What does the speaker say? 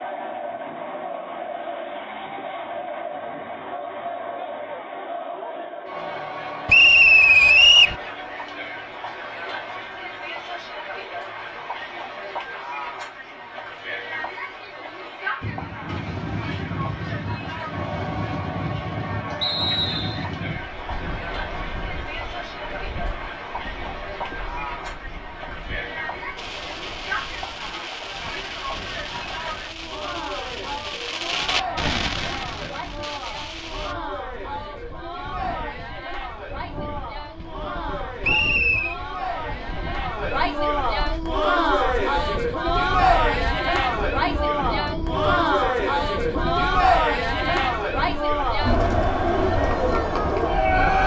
(no speech)